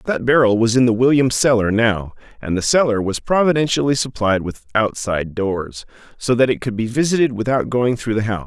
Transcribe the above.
That barrel was in the Williams cellar now, and the cellar was providentially supplied with outside doors, so that it could be visited without going through the house.